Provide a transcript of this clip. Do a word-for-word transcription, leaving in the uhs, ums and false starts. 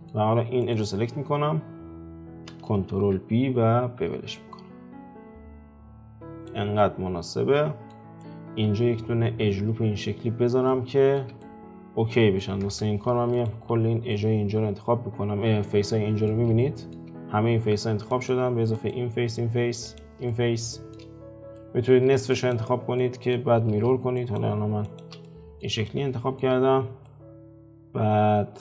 و حالا این اج رو سلکت میکنم، کنترل پی و ببلش میکنم. انقدر مناسبه. اینجا یک دونه اج لوپ این شکلی بذارم که اوکی بشن. واسه این کار من میام کل این اجای اینجا رو انتخاب میکنم. فیس های اینجا رو میبینید، همه این فیس ها انتخاب شدن به اضافه این فیس، این فیس، این فیس. میتونید نصفش رو انتخاب کنید که بعد میرور کنید. حالا الان من این شکلی انتخاب کردم. بعد